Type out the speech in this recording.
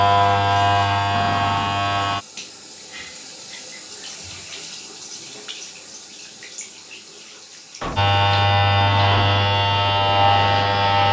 (no speech)